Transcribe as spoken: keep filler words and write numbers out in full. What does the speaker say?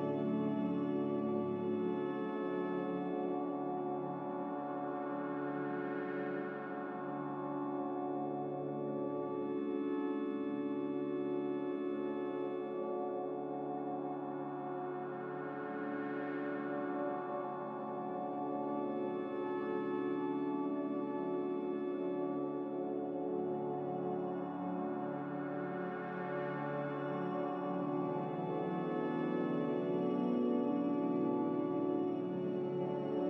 (no speech)